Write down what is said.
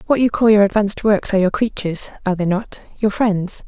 What you call your advanced works are your creatures, are they not? Your friends?